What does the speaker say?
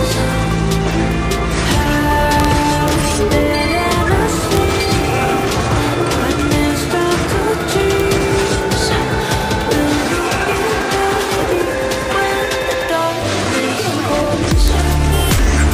(no speech)